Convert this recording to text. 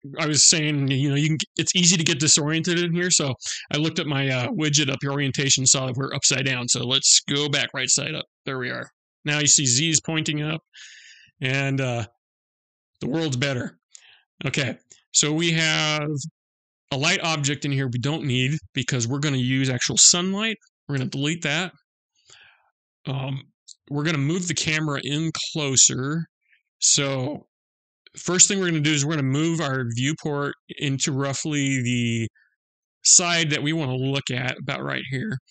I was saying, it's easy to get disoriented in here. So I looked at my widget up here, orientation, saw that we're upside down. So let's go back right side up. There we are. Now you see Z is pointing up, and the world's better. Okay, so we have a light object in here we don't need because we're going to use actual sunlight. We're going to delete that. We're going to move the camera in closer. So first thing we're going to do is we're going to move our viewport into roughly the side that we want to look at, about right here.